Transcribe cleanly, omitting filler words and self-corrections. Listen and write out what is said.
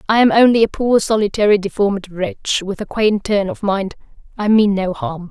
I am only a poor solitary deformed wretch with a quaint turn of mind. I mean no harm.